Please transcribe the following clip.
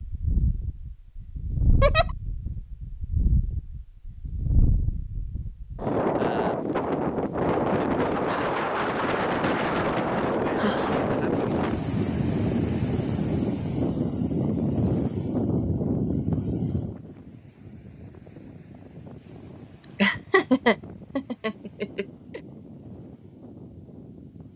(no speech)